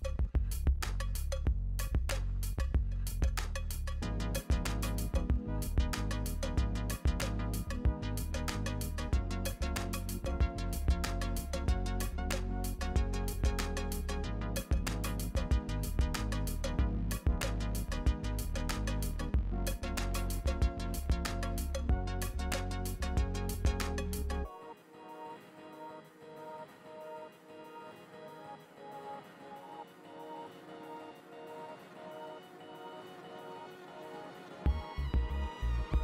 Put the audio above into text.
(no speech)